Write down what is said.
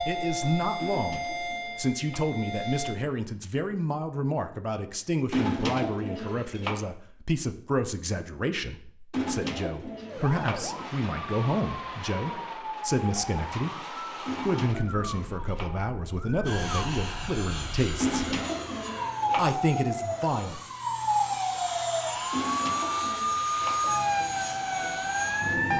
It is not long since you told me that Mr. Harrington's very mild remark about extinguishing bribery and corruption was a piece of gross exaggeration, said Joe. Perhaps we might go home, Joe, said Miss Schenectady, who had been conversing for a couple of hours with another old lady of literary tastes. I think it is vile.